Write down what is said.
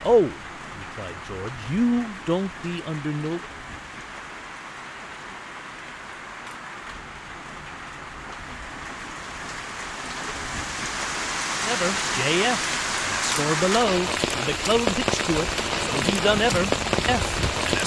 "Oh," replied George, "you don't be under no..." Ever, J.F. Score below, the clothes hitched to it, so he done ever, F.